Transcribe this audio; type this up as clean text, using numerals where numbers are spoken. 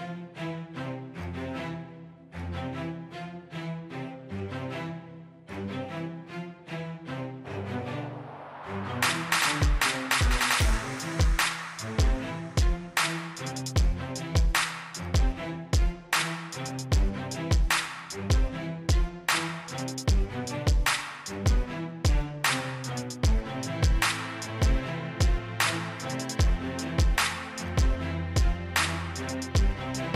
(no speech)